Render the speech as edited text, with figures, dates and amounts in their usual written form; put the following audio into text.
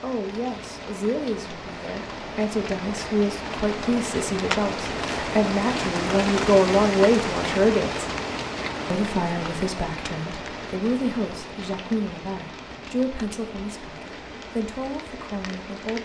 Oh, yes, Azaleas will be there, answered Dennis, who was quite pleased to see the dogs, and naturally one would go a long way to watch her dance. By the fire, with his back turned, the worthy host, Jacqueline Laval, drew a pencil from his pocket, then tore off the corner of an old